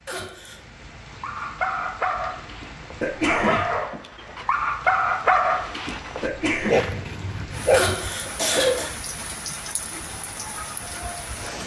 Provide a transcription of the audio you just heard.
(no speech)